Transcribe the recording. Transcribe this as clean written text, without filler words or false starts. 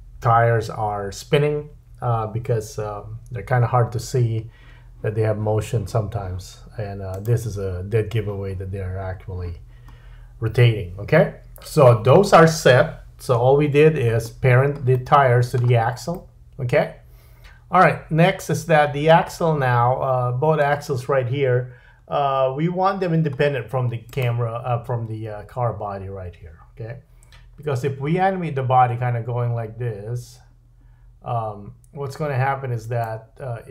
tires are spinning because they're kind of hard to see that they have motion sometimes, and this is a dead giveaway that they're actually rotating. Okay, so those are set. So all we did is parent the tires to the axle. Okay, all right, next is that the axle now, both axles right here, we want them independent from the camera, from the car body right here. Okay, because if we animate the body kind of going like this, what's going to happen is that